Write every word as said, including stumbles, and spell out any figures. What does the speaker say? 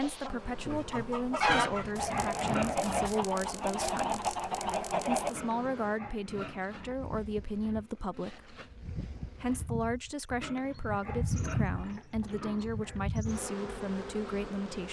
Hence the perpetual turbulence, disorders, factions, and civil wars of those times. Hence the small regard paid to a character or the opinion of the public. Hence the large discretionary prerogatives of the Crown, and the danger which might have ensued from the two great limitations.